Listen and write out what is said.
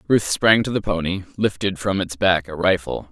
Ruth sprang to the pony, lifted from its back a rifle,